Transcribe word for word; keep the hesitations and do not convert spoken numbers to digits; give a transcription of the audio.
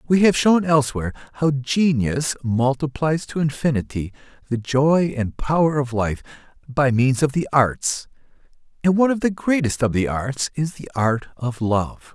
We have shown elsewhere how genius multiplies to infinity the joy and power of life by means of the arts. And one of the greatest of the arts is the art of love.